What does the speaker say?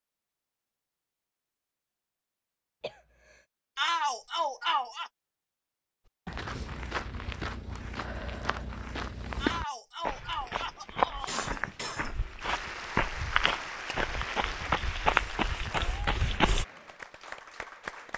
Ow! Ow! Ow! Ow! Ow! Ow!